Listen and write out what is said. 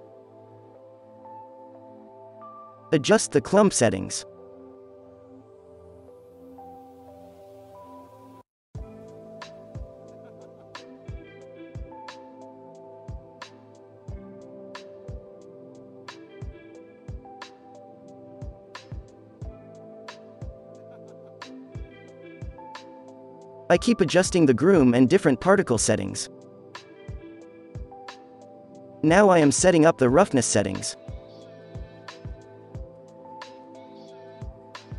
Adjust the clump settings. I keep adjusting the groom and different particle settings. Now I am setting up the roughness settings.